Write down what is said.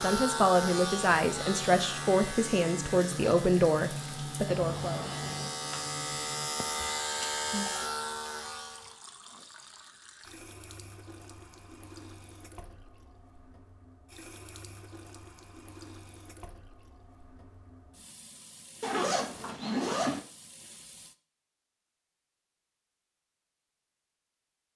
Xuntas followed him with his eyes and stretched forth his hands towards the open door, but the door closed.